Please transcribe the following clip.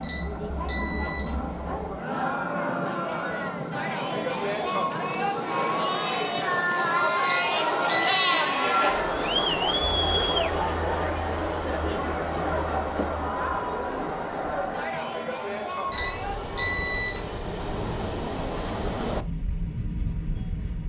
(no speech)